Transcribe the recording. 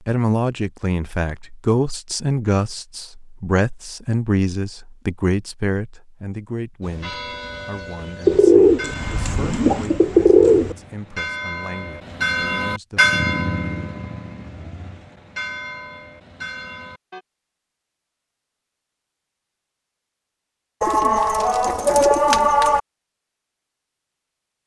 Etymologically, in fact, ghosts and gusts, breaths and breezes, the Great Spirit and the Great Wind are one and the same. This first wave has its impress on language and used the